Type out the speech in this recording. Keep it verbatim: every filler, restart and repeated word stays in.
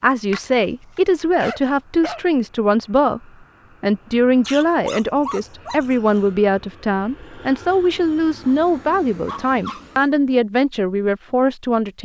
As you say, it is well to have two strings to one's bow. And during July and August, everyone will be out of town, and so we shall lose no valuable time. Abandon the adventure we were forced to undertake.